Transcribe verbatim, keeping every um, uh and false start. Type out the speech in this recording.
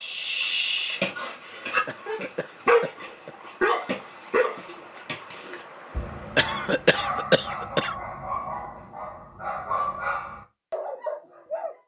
Shh.